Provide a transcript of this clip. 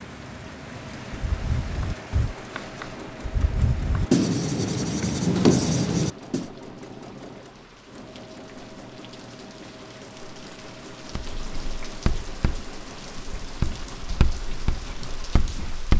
(no speech)